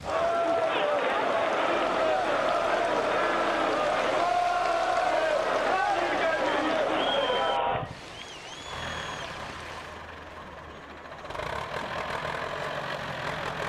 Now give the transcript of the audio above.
(no speech)